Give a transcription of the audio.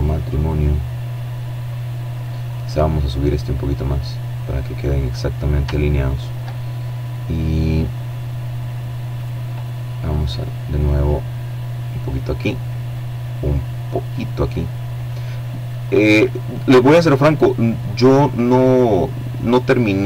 matrimonio. Vamos a subir un poquito más para que queden exactamente alineados. Y vamos a de nuevo un poquito aquí, un poquito aquí. Les voy a ser franco, yo no terminé